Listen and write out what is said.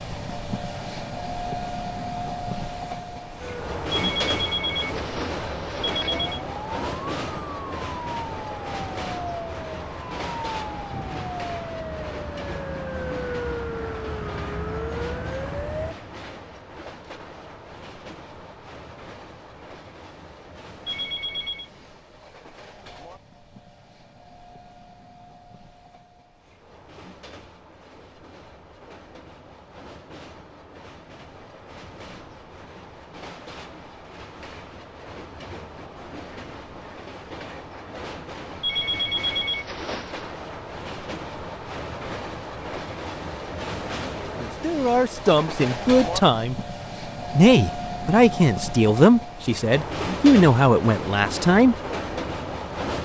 There are stumps in good time. Nay, but I can't steal them, she said. You know how it went last time.